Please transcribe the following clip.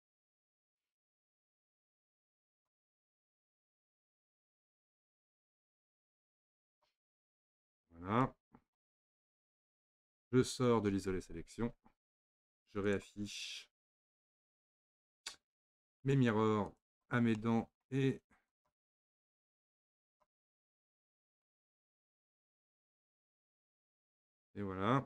Voilà. Je sors de l'isolé sélection. Je réaffiche mes mirrors à mes dents et voilà.